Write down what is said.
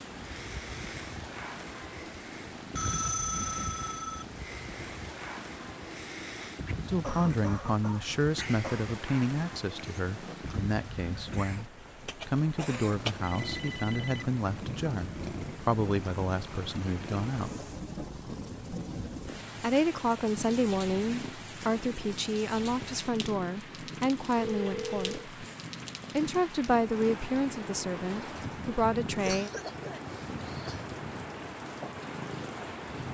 Still pondering upon the surest method of obtaining access to her in that case, when, coming to the door of the house, he found it had been left ajar, probably by the last person who had gone out. At 8 o'clock on Sunday morning, Arthur Peachey unlocked his front door and quietly went forth. Interrupted by the reappearance of the servant, who brought a tray